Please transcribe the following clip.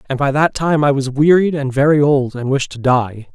and by that time I was wearied and very old and wished to die.